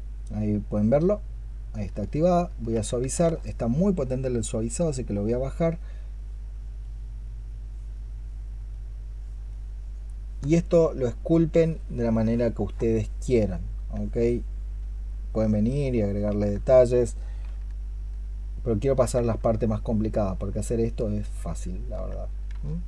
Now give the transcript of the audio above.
Ahí pueden verlo. Ahí está activada. Voy a suavizar. Está muy potente el suavizado, así que lo voy a bajar. Y esto lo esculpen de la manera que ustedes quieran. Ok. Pueden venir y agregarle detalles. Pero quiero pasar las partes más complicadas, porque hacer esto es fácil, la verdad.